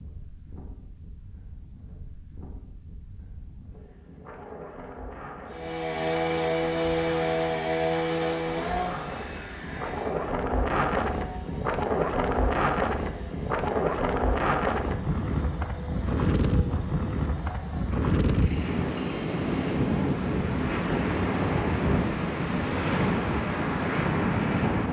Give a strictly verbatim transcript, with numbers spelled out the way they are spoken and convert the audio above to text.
(no speech)